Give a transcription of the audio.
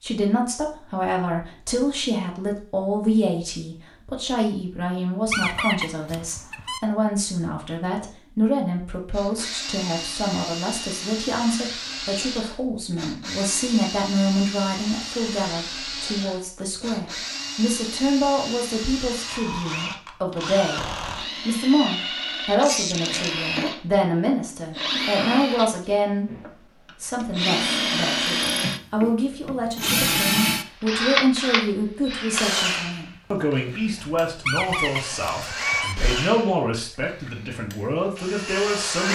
She did not stop, however, till she had lit all the 80, but Shahi Ibrahim was not conscious of this, and when soon after that Nureddin proposed to have some other lustres lit, he answered, a troop of horsemen was seen at that moment riding at full gallop towards the square. Mr. Turnbull was the people's tribune of the day. Mr. Monk had also been a tribune, then a minister, and now was again something less than a tribune. I will give you a letter to the king, which will ensure you a good reception from him. Going east, west, north or south, and paid no more respect to the different worlds than if they were so